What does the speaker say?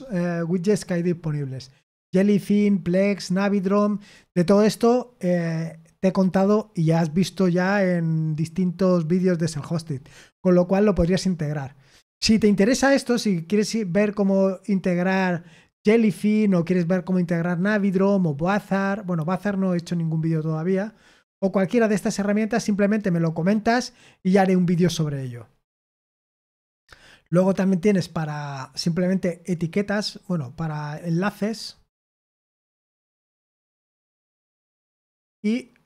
widgets que hay disponibles. Jellyfin, Plex, Navidrome, de todo esto te he contado y ya has visto ya en distintos vídeos de Self-Hosted, con lo cual lo podrías integrar. Si te interesa esto, si quieres ver cómo integrar Jellyfin o quieres ver cómo integrar Navidrome o Bazaar, bueno, Bazaar no he hecho ningún vídeo todavía, o cualquiera de estas herramientas, simplemente me lo comentas y ya haré un vídeo sobre ello. Luego también tienes para simplemente etiquetas, bueno, para enlaces. Y